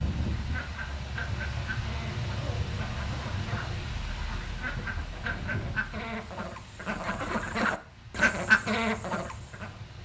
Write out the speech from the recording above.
(no speech)